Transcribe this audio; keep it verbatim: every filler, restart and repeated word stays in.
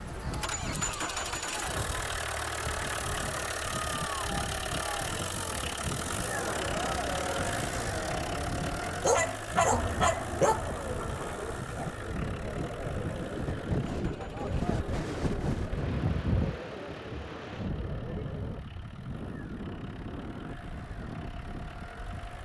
(no speech)